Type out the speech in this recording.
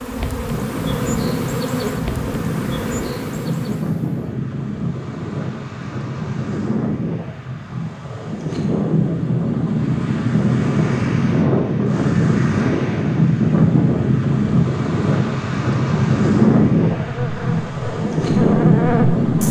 (no speech)